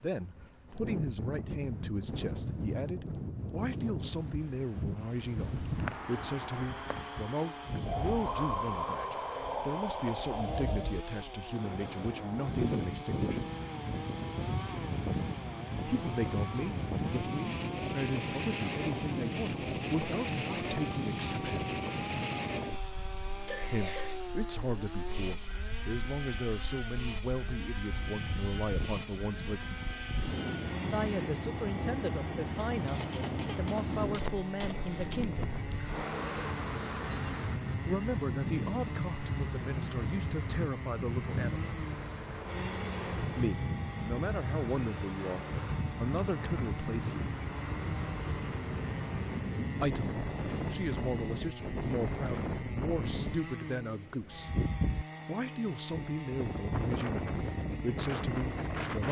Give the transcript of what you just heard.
Then, putting his right hand to his chest, he added, "I feel something there rising up. It says to me, Ramon, you'll do none of that. There must be a certain dignity attached to human nature which nothing can extinguish. People make of me, with me, and in other people anything they want, without taking exception. And it's hard to be poor, as long as there are so many wealthy idiots one can rely upon for one's living." Sire, the superintendent of the finances is the most powerful man in the kingdom. Remember that the odd costume of the minister used to terrify the little animal. Me, no matter how wonderful you are, another could replace you. Item, she is more malicious, more proud, more stupid than a goose. I feel something there rising up. It says to me,